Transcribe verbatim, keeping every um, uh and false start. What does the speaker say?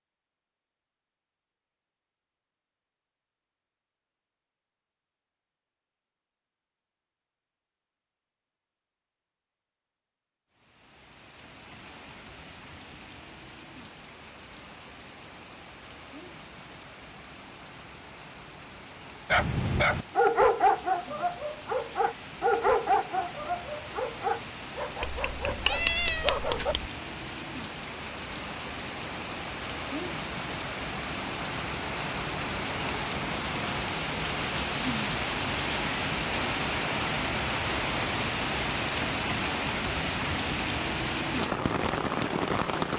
(no speech)